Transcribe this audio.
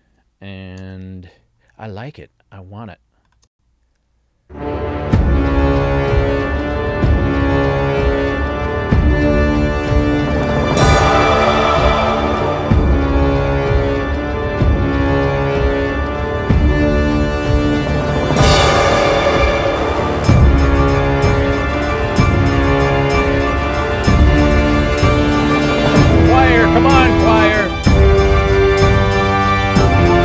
And I like it. I want it. Come on, choir.